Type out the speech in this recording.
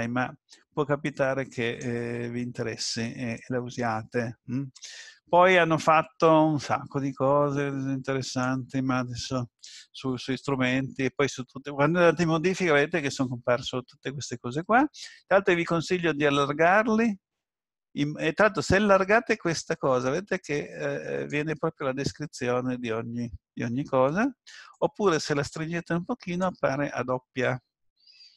ma può capitare che vi interessi e la usiate. Poi hanno fatto un sacco di cose interessanti, ma adesso sui strumenti e poi su tutte. Quando andate in modifica vedete che sono comparse tutte queste cose qua. Tra l'altro vi consiglio di allargarli. E tra l'altro se allargate questa cosa vedete che viene proprio la descrizione di ogni cosa, oppure se la stringete un pochino appare a doppia